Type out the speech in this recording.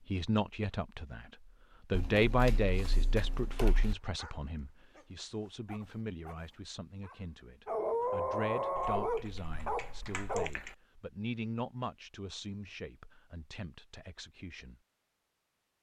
He is not yet up to that, though day by day, as his desperate fortunes press upon him, his thoughts are being familiarized with something akin to it. A dread, dark design, still vague, but needing not much to assume shape and tempt to execution.